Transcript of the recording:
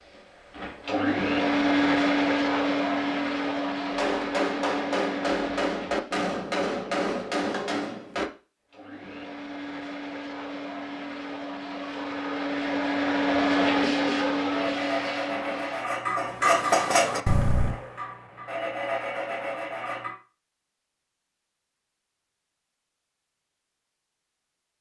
(no speech)